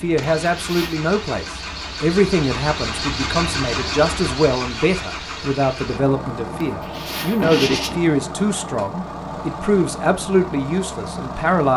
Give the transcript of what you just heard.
Fear has absolutely no place. Everything that happens would be consummated just as well and better without the development of fear. You know that if fear is too strong, it proves absolutely useless and paralyzes